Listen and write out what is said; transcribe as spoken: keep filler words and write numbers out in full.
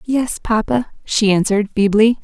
"Yes, Papa," she answered feebly.